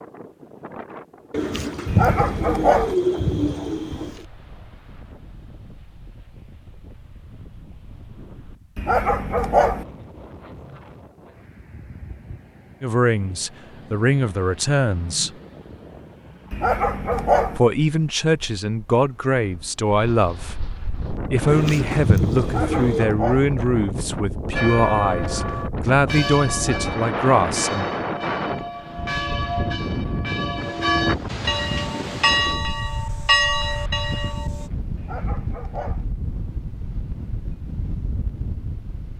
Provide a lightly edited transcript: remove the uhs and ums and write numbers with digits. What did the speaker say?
Of Rings, the Ring of the Returns. For even churches and God graves do I love, if only heaven looketh through their ruined roofs with pure eyes. Gladly do I sit like grass